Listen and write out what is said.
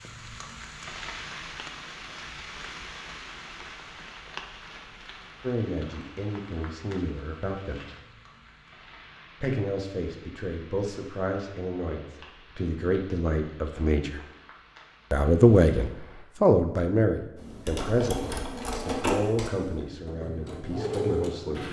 Don't imagine anything singular about them. Paganel's face betrayed both surprise and annoyance, to the great delight of the Major. Out of the wagon, followed by Mary, and presently the whole company surrounded the peaceful little sloop.